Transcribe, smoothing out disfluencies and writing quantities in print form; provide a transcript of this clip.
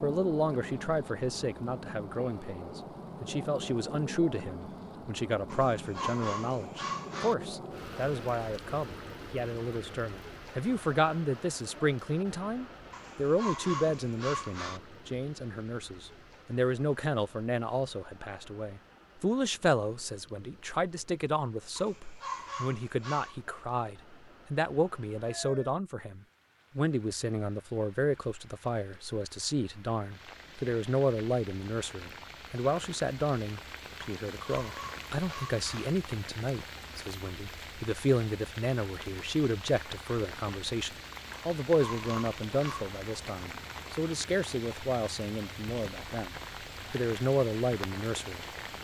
For a little longer she tried for his sake not to have growing pains, but she felt she was untrue to him when she got a prize for general knowledge. Of course, that is why I have come, he added a little sternly. Have you forgotten that this is spring cleaning time? There were only 2 beds in the nursery now, Jane's and her nurse's, and there was no kennel for Nana also had passed away. Foolish fellow, says Wendy, tried to stick it on with soap, and when he could not, he cried, and that woke me and I sewed it on for him. Wendy was sitting on the floor very close to the fire so as to see to darn, for there was no other light in the nursery, and while she sat darning, she heard a crow. I don't think I see anything tonight, says Wendy, with a feeling that if Nana were here, she would object to further conversation. All the boys were grown up and done for by this time, so it is scarcely worthwhile saying anything more about them, for there is no other light in the nursery,